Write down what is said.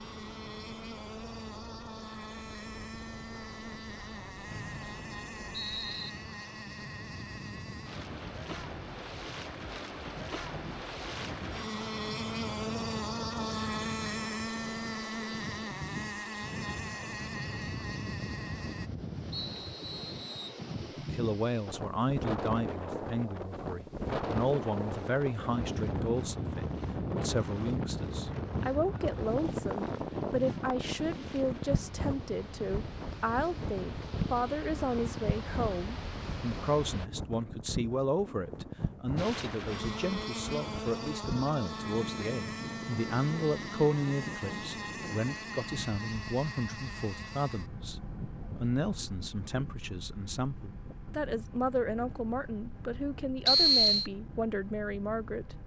Killer whales were idly diving off the penguin rookery. An old one with a very high-strung dorsal fin with several youngsters. "I won't get lonesome, but if I should feel just tempted to, I'll think father is on his way home." From the crow's nest one could see well over it, and noted that there was a gentle slope for at least a mile towards the edge. With the angle at the corner near the cliffs, Rennick got a sounding of 140 fathoms, and Nelson some temperatures and sample. "That is Mother and Uncle Martin, but who can the other man be?" wondered Mary Margaret.